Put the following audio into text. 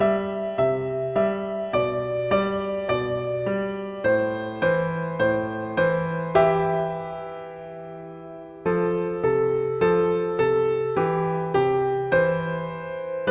(no speech)